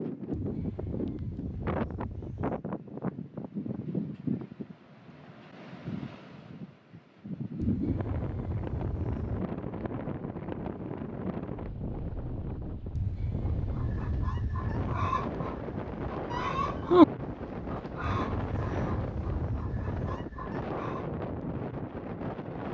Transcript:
(no speech)